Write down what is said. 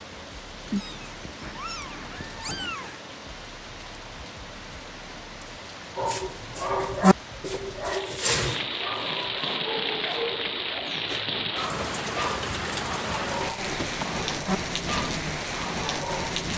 (no speech)